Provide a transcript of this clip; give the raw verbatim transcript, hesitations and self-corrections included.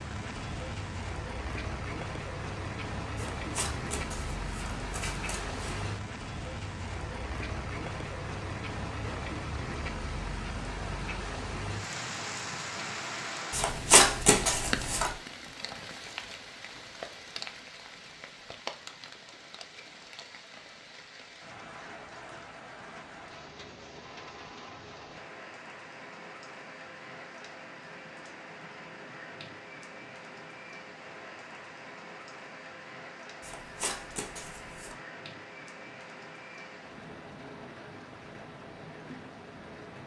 (no speech)